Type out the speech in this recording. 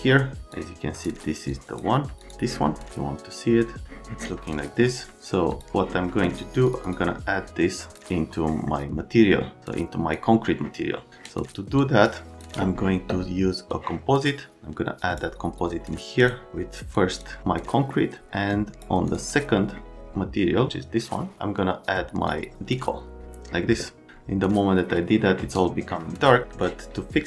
here. As you can see, this is the one. This one, if you want to see it, it's looking like this. So what I'm going to do, I'm gonna add this into my material, so into my concrete material. So to do that, I'm going to use a composite. I'm gonna add that composite in here with first my concrete, and on the second material, which is this one, I'm gonna add my decal like this. In the moment that I did that, it's all becoming dark, but to fix